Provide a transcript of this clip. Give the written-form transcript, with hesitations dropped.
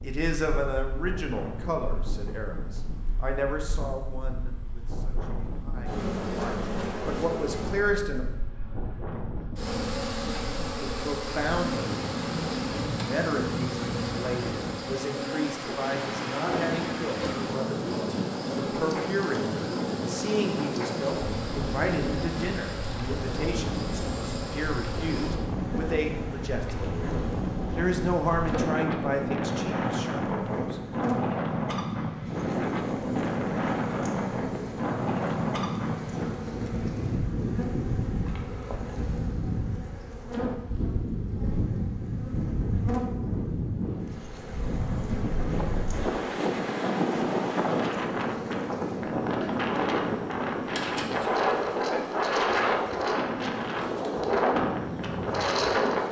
"It is of an original color," said Aramis. "I never saw one with such a high light. But what was clearest in the profoundly veneration of Lady was increased by his not having killed her brother Philip. The procurator, seeing he was going, invited him to dinner. The invitation was, of course, refused with a majestic air. "There is no harm in trying to buy things cheap, Monsieur Porthos."